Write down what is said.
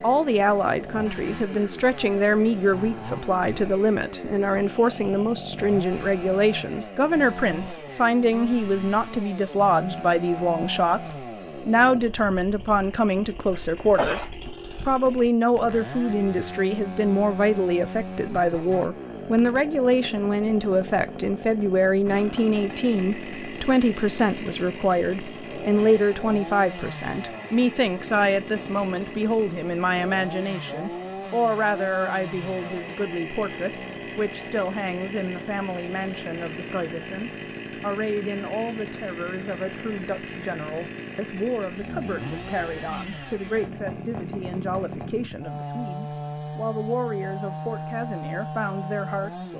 All the Allied countries have been stretching their meager wheat supply to the limit and are enforcing the most stringent regulations. Governor Prince, finding he was not to be dislodged by these long shots, now determined upon coming to closer quarters. Probably no other food industry has been more vitally affected by the war. When the regulation went into effect in February 1918, 20% was required, and later 25%. Methinks I at this moment behold him in my imagination, or rather I behold his goodly portrait, which still hangs in the family mansion of the Stuyvesants, arrayed in all the terrors of a true Dutch general. This war of the cupboard was carried on, to the great festivity and jollification of the Swedes, while the warriors of Fort Casimir found their hearts